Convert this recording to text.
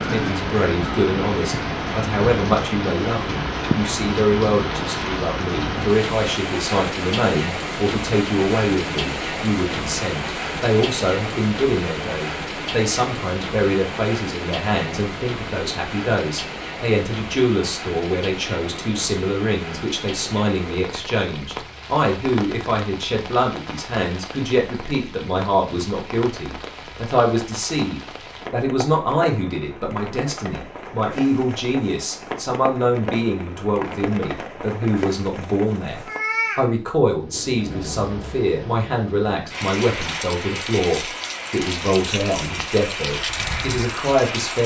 He's brave, good and honest, but however much you may love him, you see very well that it's to love me, for if I should decide to remain, or to take you away with me, you would consent. They also have been good in their day. They sometimes bury their faces in their hands and think of those happy days. They entered a jeweller's store where they chose 2 similar rings, which they smilingly exchanged. I, who, if I had shed blood with these hands, could yet repeat that my heart was not guilty, that I was deceived, that it was not I who did it, but my destiny, my evil genius, some unknown being who dwelt within me, but who was not born there. I recoiled, seized with sudden fear. My hand relaxed, my weapon fell to the floor. It was Voltaire on his deathbed. It is a cry of despair